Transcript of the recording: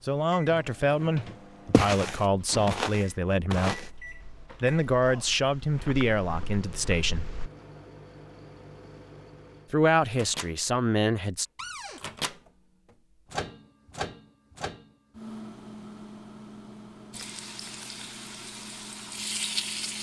"So long, Dr. Feldman," the pilot called softly as they led him out. Then the guards shoved him through the airlock into the station. Throughout history, some men had...